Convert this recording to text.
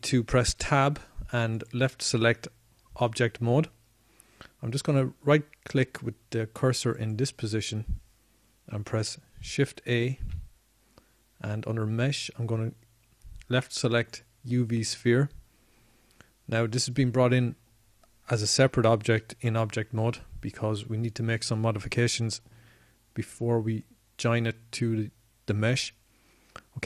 to press Tab and left select object mode. I'm just going to right click with the cursor in this position and press Shift A, and under Mesh I'm going to left select UV sphere. Now this has been brought in as a separate object in object mode because we need to make some modifications before we join it to the mesh.